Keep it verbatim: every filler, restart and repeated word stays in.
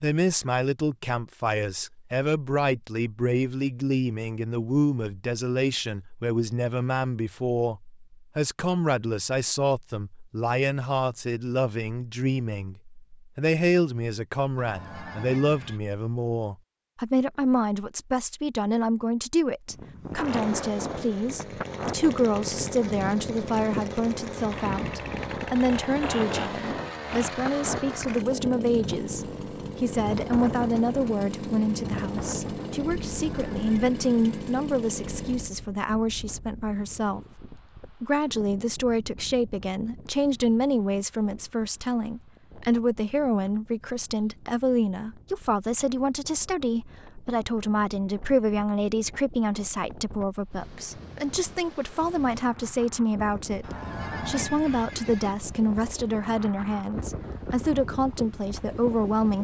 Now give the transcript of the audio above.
They miss my little campfires, ever brightly, bravely gleaming in the womb of desolation where was never man before. As comradeless I sought them, lion-hearted, loving, dreaming. And they hailed me as a comrade, and they loved me evermore. I've made up my mind what's best to be done, and I'm going to do it. Come downstairs, please. The two girls stood there until the fire had burnt itself out, and then turned to each other. Miss Burney speaks with the wisdom of ages, he said, and without another word went into the house. She worked secretly, inventing numberless excuses for the hours she spent by herself. Gradually the story took shape again, changed in many ways from its first telling, and with the heroine rechristened Evelina. Your father said you wanted to study, but I told him I didn't approve of young ladies creeping out of sight to pore over books. And just think what father might have to say to me about it. She swung about to the desk and rested her head in her hands, as though to contemplate the overwhelming